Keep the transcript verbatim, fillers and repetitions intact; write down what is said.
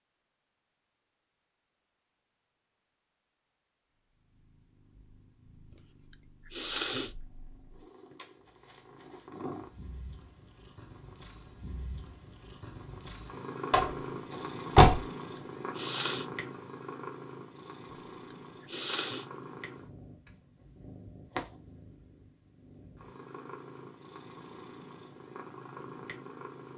(no speech)